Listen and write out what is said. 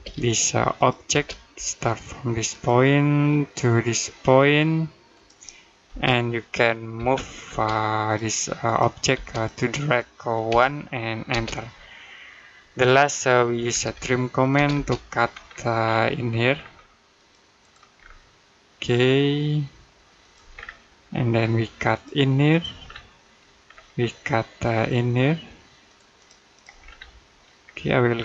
this object start from this point to this point, and you can move this object to drag one and enter. The last we use a trim command to cut in here. Okay, and then we cut in here, we cut in here. Okay, I will